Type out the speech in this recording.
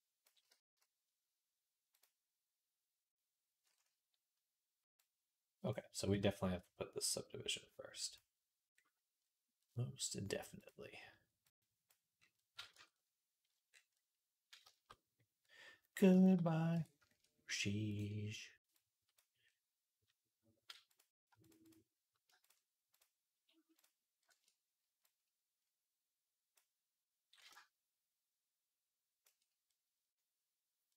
Okay, so we definitely have to put this subdivision first. Most definitely. Goodbye, sheesh.